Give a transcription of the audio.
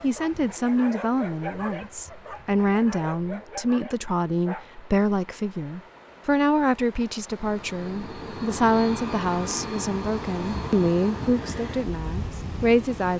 He scented some new development at once, and ran down to meet the trotting, bear-like figure. For an hour after Peachy's departure, the silence of the house was unbroken. Suddenly, Fuchs looked at Max, raised his eyes